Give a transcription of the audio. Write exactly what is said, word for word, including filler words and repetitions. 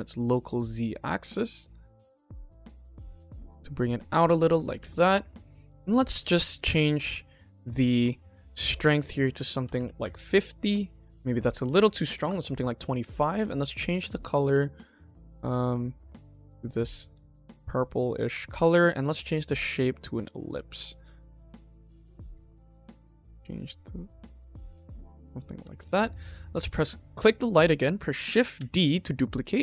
its local z-axis to bring it out a little like that. And let's just change the strength here to something like fifty. Maybe that's a little too strong, with something like twenty-five. And let's change the color um, to this purple-ish color. And let's change the shape to an ellipse. Change to something like that. Let's press click the light again, press shift D to duplicate.